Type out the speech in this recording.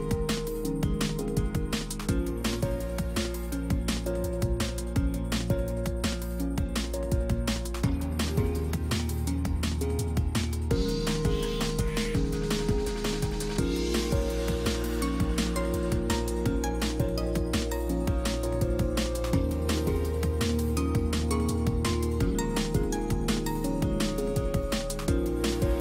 (no speech)